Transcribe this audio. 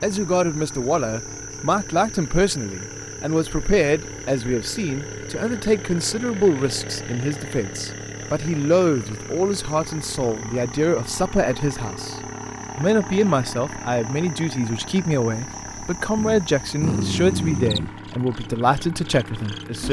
As regarded Mr. Waller, Mike liked him personally and was prepared, as we have seen, to undertake considerable risks in his defense. But he loathed with all his heart and soul the idea of supper at his house. I may not be in myself, I have many duties which keep me away, but Comrade Jackson is sure to be there and will be delighted to chat with him as soon